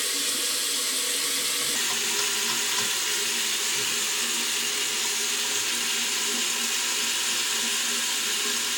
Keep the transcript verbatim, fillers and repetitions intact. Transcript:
(no speech)